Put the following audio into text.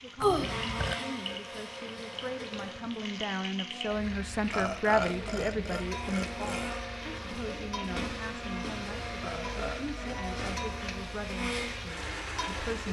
Because she was afraid of my tumbling down and of showing her center of gravity to everybody in the fall. I suppose you mean on passing the whole night together, so innocently as if we were brother and sister, the person